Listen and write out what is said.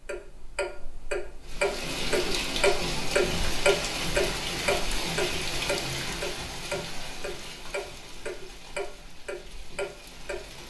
(no speech)